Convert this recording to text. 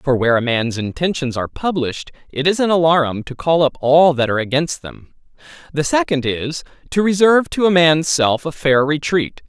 For where a man's intentions are published, it is an alarum to call up all that are against them. The second is, to reserve to a man's self a fair retreat,